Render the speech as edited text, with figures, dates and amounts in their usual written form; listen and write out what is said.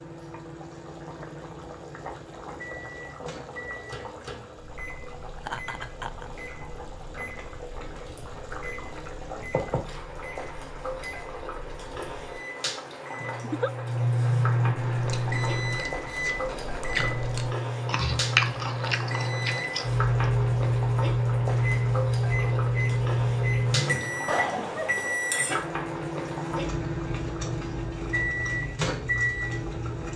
(no speech)